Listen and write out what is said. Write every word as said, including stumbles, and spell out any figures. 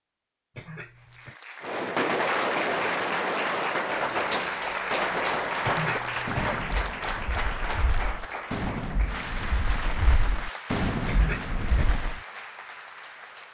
(no speech)